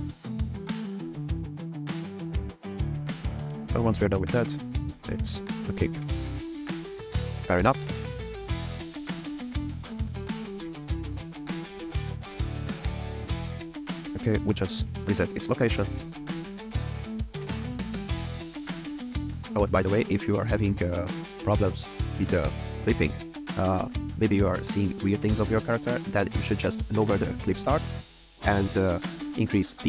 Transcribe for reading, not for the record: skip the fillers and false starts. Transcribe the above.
So once we're done with that, let's click Fair enough. Okay, we just reset its location. Oh, by the way, if you are having problems with clipping, maybe you are seeing weird things of your character, then you should just lower the clip start and increase the